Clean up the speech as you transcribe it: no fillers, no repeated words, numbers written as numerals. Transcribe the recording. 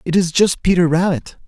It is just Peter Rabbit.